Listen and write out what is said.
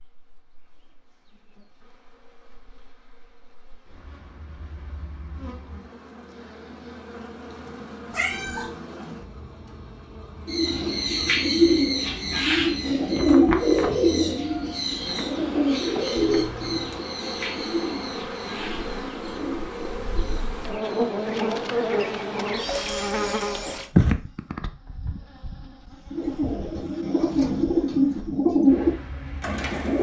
(no speech)